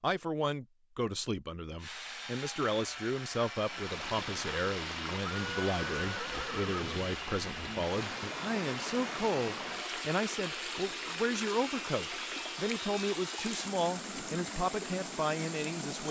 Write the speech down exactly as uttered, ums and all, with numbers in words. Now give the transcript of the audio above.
I, for one, go to sleep under them. And Mister Ellis drew himself up with a pompous air as he went into the library, whither his wife presently followed. I am so cold. And I said, well, where's your overcoat? Then he told me it was too small, and his papa can't buy him any this winter.